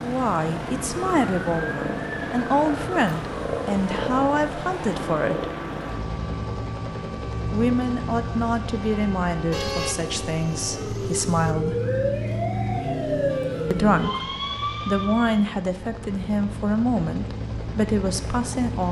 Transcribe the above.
Why, it's my revolver, an old friend, and how I've hunted for it. Women ought not to be reminded of such things, he smiled. Drunk. The wine had affected him for a moment, but it was passing off